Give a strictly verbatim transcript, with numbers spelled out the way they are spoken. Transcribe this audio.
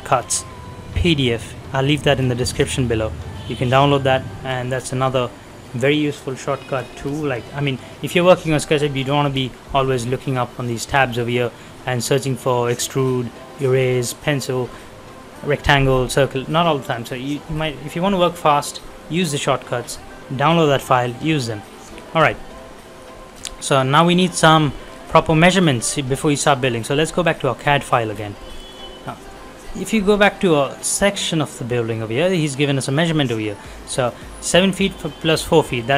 cuts P D F. I'll leave that in the description below. You can download that, and that's another very useful shortcut tool. Like, I mean, if you're working on SketchUp, you don't want to be always looking up on these tabs over here and searching for extrude, erase, pencil, rectangle, circle, not all the time. So you, you might, if you want to work fast, use the shortcuts, download that file, use them. Alright, so now we need some proper measurements before we start building. So let's go back to our C A D file again. Now, if you go back to a section of the building over here, he's given us a measurement over here. So seven feet plus four feet, that